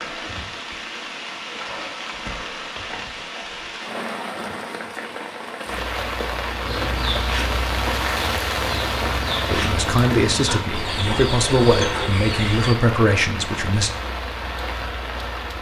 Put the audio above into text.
You must kindly assist me in every possible way in making little preparations which are necessary.